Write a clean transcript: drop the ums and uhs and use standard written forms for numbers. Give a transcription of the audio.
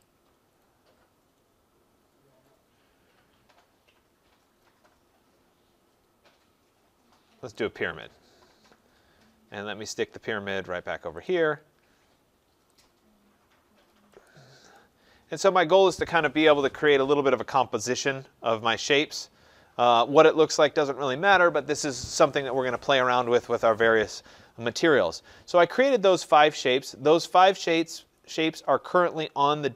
Let's do a pyramid. And let me stick the pyramid right back over here. And so my goal is to kind of be able to create a little bit of a composition of my shapes. What it looks like doesn't really matter, but this is something that we're going to play around with our various materials. So I created those 5 shapes. Those 5 shapes are currently on the